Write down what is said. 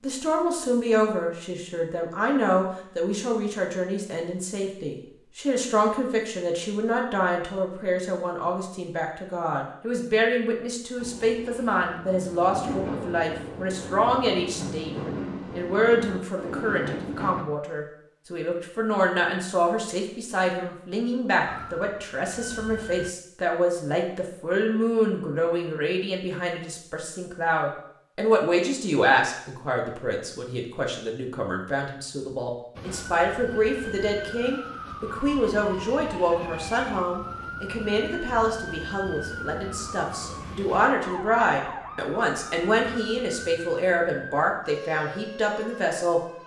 The storm will soon be over, she assured them. I know that we shall reach our journey's end in safety. She had a strong conviction that she would not die until her prayers had won Augustine back to God. He was bearing witness to his faith as a man that his lost hope of life were as strong at each steam, and whirled him from the current into the calm water. So he looked for Norna and saw her safe beside him, flinging back the wet tresses from her face that was like the full moon glowing radiant behind a dispersing cloud. "And what wages do you ask?" inquired the prince, when he had questioned the newcomer and found him suitable. In spite of her grief for the dead king, the queen was overjoyed to welcome her son home, and commanded the palace to be hung with splendid stuffs to do honor to the bride at once. And when he and his faithful Arab embarked, they found heaped up in the vessel